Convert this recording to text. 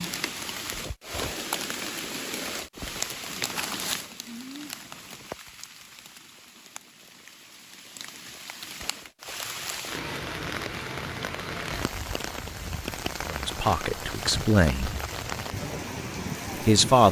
Pocket to explain. His father